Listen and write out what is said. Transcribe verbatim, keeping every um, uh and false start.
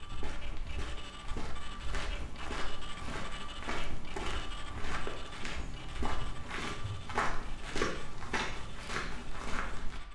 (no speech)